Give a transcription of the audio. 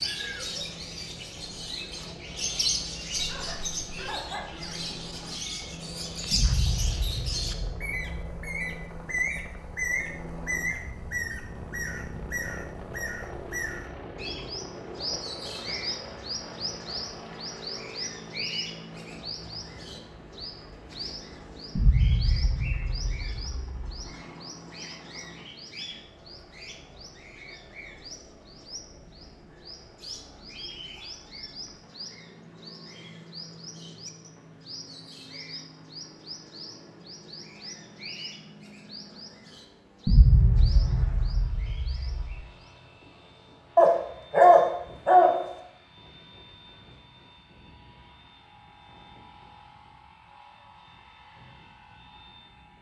(no speech)